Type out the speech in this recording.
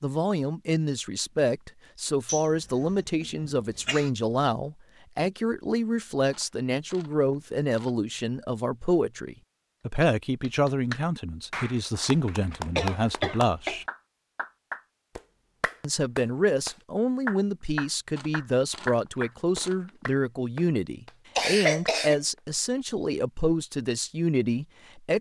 The volume, in this respect, so far as the limitations of its range allow, accurately reflects the natural growth and evolution of our poetry. The pair keep each other in countenance. It is the single gentleman who has to blush. Have been risked only when the piece could be thus brought to a closer lyrical unity, and, as essentially opposed to this unity,